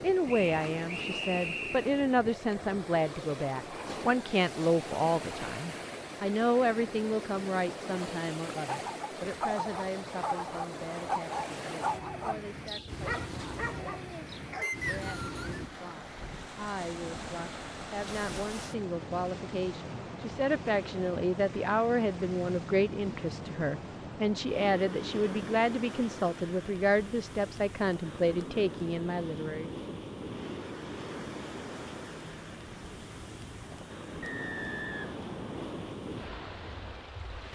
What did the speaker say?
"In a way I am," she said, "but in another sense I'm glad to go back. One can't loaf all the time. I know everything will come right sometime or other, but at present I am suffering from a bad attack of guilt, before they sacrifice I, Ursula, have not one single qualification." She said affectionately that the hour had been one of great interest to her, and she added that she would be glad to be consulted with regard to the steps I contemplated taking in my literary career.